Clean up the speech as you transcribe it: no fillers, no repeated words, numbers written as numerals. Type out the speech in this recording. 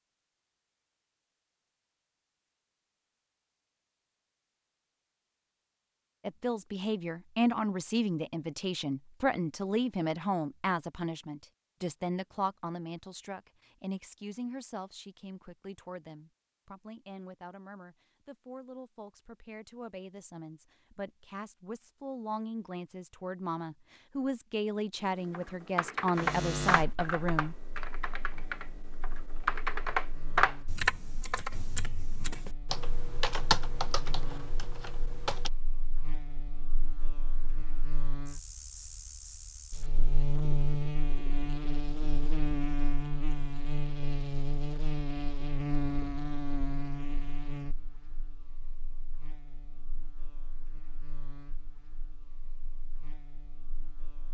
If Bill's behavior, and on receiving the invitation, threatened to leave him at home as a punishment. Just then the clock on the mantel struck, and excusing herself, she came quickly toward them. Promptly and without a murmur, the four little folks prepared to obey the summons, but cast wistful, longing glances toward Mama, who was gaily chatting with her guest on the other side of the room.